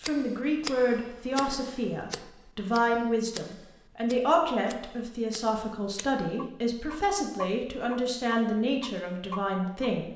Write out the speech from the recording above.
From the Greek word theosophia, divine wisdom, and the object of theosophical study is professedly to understand the nature of divine things.